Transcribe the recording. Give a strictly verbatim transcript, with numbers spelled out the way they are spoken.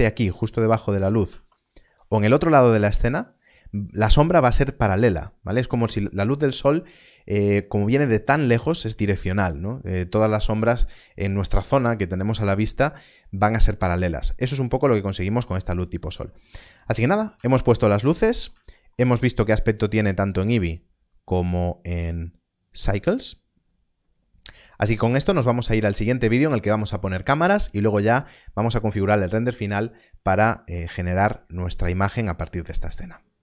esté aquí, justo debajo de la luz, o en el otro lado de la escena, la sombra va a ser paralela, ¿vale? Es como si la luz del sol, eh, como viene de tan lejos, es direccional, ¿no? Eh, todas las sombras en nuestra zona que tenemos a la vista van a ser paralelas. Eso es un poco lo que conseguimos con esta luz tipo sol. Así que nada, hemos puesto las luces, hemos visto qué aspecto tiene tanto en Eevee como en Cycles. Así que con esto nos vamos a ir al siguiente vídeo en el que vamos a poner cámaras y luego ya vamos a configurar el render final para eh, generar nuestra imagen a partir de esta escena.